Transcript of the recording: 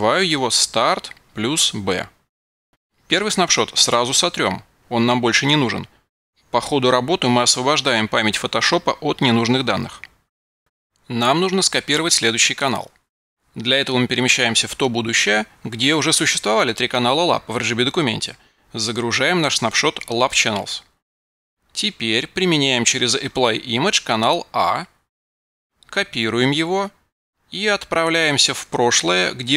Называю его start плюс b. Первый снапшот сразу сотрем, он нам больше не нужен. По ходу работы мы освобождаем память Photoshop от ненужных данных. Нам нужно скопировать следующий канал. Для этого мы перемещаемся в то будущее, где уже существовали 3 канала Lab в RGB документе. Загружаем наш снапшот Lab Channels. Теперь применяем через Apply Image канал A, копируем его и отправляемся в прошлое, где